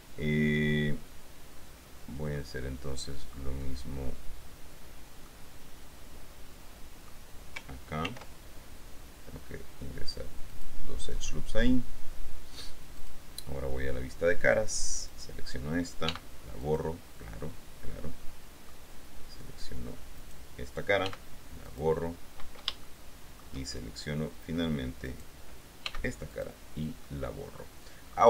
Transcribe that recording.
Voy a hacer entonces lo mismo acá. Tengo que ingresar 2 edge loops ahí. Ahora voy a la vista de caras, selecciono esta, la borro, claro, selecciono esta cara, la borro y selecciono finalmente esta cara y la borro.